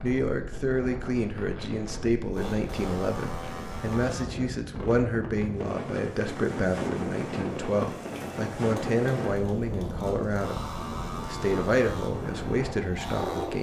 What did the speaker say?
New York thoroughly cleaned her Augean staple in 1911, and Massachusetts won her Bayne law by a desperate battle in 1912. Like Montana, Wyoming, and Colorado, the state of Idaho has wasted her stock of game.